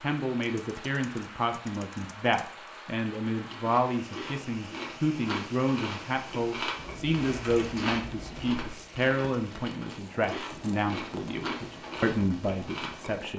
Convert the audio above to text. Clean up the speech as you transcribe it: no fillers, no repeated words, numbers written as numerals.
Temple made its appearance as posthumous Macbeth, and amid volleys of hissing, hooting, groans, and catcalls, seemed as though he meant to speak a sterile and pointless address, announced to the audience, heartened by the reception.